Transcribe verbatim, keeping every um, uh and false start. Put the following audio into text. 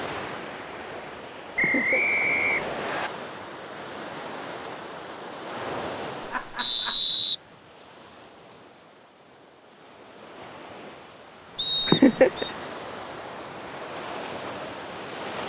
(no speech)